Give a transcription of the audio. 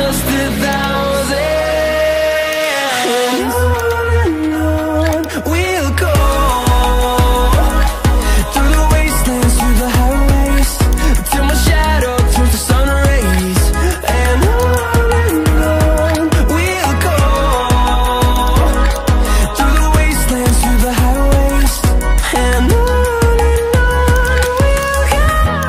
(no speech)